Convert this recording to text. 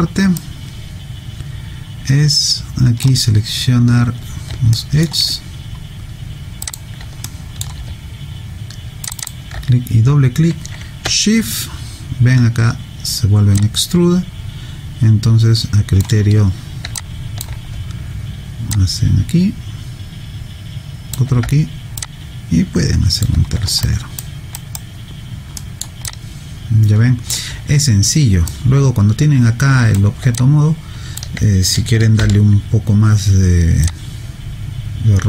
es aquí seleccionar los edges, clic y doble clic, shift, ven acá se vuelven extrude. Entonces a criterio hacen aquí, otro aquí y pueden hacer un tercero. Ya ven, es sencillo. Luego cuando tienen acá el objeto modo, si quieren darle un poco más de